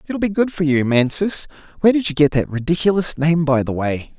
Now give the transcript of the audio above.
It'll be good for you, Mansus. Where did you get that ridiculous name, by the way?